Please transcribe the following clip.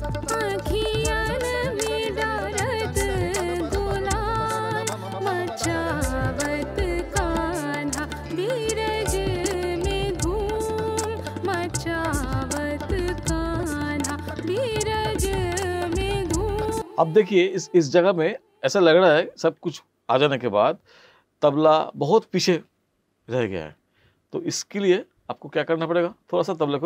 अब देखिए इस जगह में ऐसा लग रहा है सब कुछ आ जाने के बाद तबला बहुत पीछे रह गया है, तो इसके लिए आपको क्या करना पड़ेगा, थोड़ा सा तबले को